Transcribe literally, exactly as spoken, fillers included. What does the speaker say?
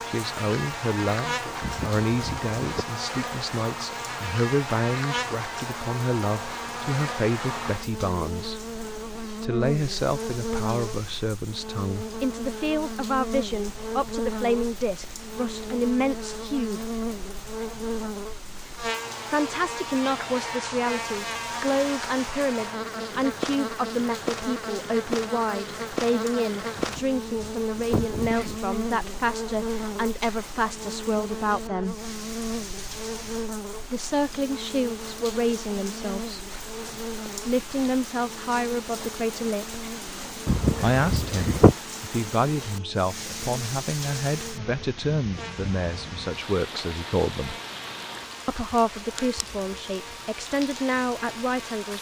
She's owned her love, her uneasy days and sleepless nights, and her revenge grafted upon her love to her favourite Betty Barnes, to lay herself in the power of her servant's tongue. Into the field of our vision, up to the flaming disc, rushed an immense cube. Fantastic enough was this reality, globe and pyramid, and cube of the metal people opening wide, bathing in, drinking from the radiant maelstrom that faster and ever faster swirled about them. The circling shields were raising themselves, lifting themselves higher above the crater lip. I asked him if he valued himself upon having a head better turned than theirs for such works as he called them. Upper half of the cruciform shape extended now at right angles